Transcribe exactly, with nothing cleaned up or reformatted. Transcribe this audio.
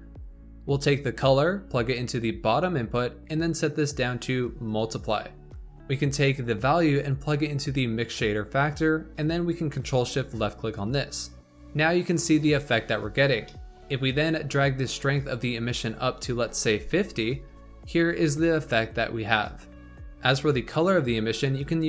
We'll take the color, plug it into the bottom input, and then set this down to multiply. We can take the value and plug it into the mix shader factor, and then we can control shift left click on this. Now you can see the effect that we're getting. If we then drag the strength of the emission up to, let's say, fifty, here is the effect that we have. As for the color of the emission, you can